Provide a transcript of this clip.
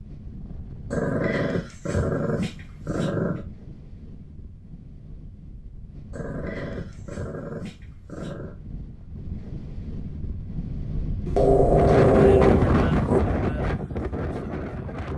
(no speech)